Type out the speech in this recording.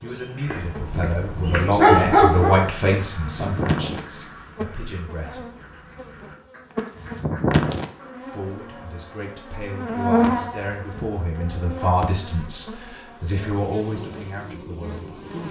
He was a mealy little fellow with a long neck and a white face and sunken cheeks, a pigeon breast. Forward, and his great pale blue eyes staring before him into the far distance, as if he were always looking out at the world.